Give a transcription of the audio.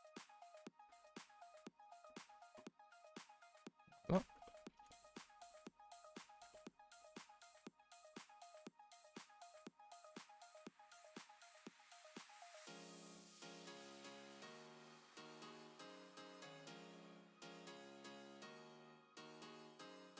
Oh.